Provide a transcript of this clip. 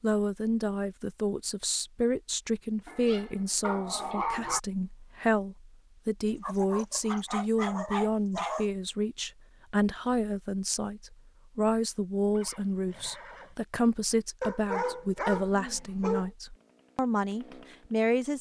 Lower than dive the thoughts of spirit-stricken fear in souls forecasting hell. The deep void seems to yawn beyond fear's reach, and higher than sight rise the walls and roofs that compass it about with everlasting night. For money, marries his